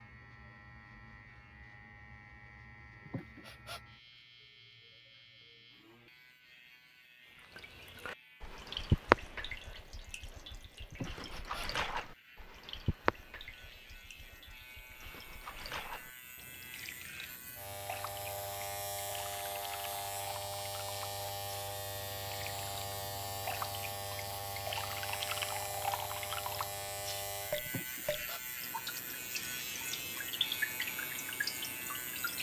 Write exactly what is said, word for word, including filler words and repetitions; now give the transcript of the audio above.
(no speech)